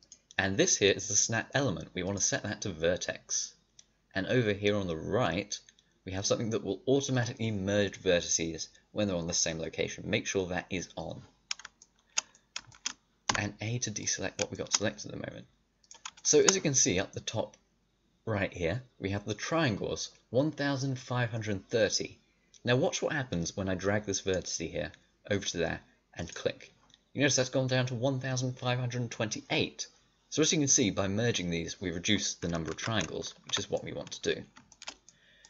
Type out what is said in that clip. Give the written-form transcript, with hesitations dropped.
And this here is the snap element. We want to set that to vertex. And over here on the right, we have something that will automatically merge vertices when they're on the same location. Make sure that is on. And A to deselect what we got selected at the moment. So as you can see up the top right here, we have the triangles, 1530. Now watch what happens when I drag this vertex here over to there and click. You notice that's gone down to 1528. So as you can see, by merging these, we reduce the number of triangles, which is what we want to do.